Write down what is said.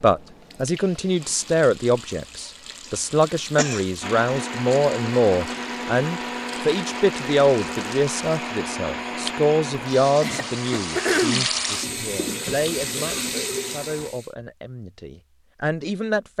But, as he continued to stare at the objects, the sluggish memories roused more and more, and, for each bit of the old that reasserted itself, scores of yards of the new seemed to disappear, lay as much as the shadow of an enmity. And even that